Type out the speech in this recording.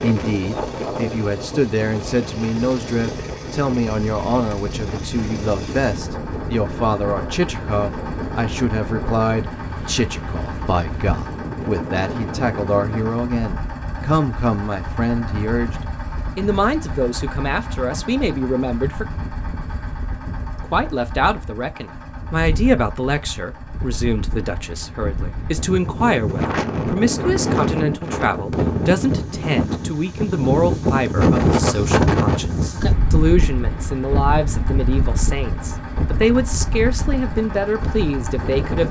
Indeed, if you had stood there and said to me, Nozdrev, tell me on your honor which of the two you love best, your father or Chichikov, I should have replied, Chichikov, by God. With that, he tackled our hero again. Come, come, my friend, he urged. In the minds of those who come after us, we may be remembered for quite left out of the reckoning. My idea about the lecture, resumed the Duchess hurriedly, is to inquire whether promiscuous continental travel doesn't tend to weaken the moral fiber of the social conscience. Delusionments in the lives of the medieval saints, but they would scarcely have been better pleased if they could have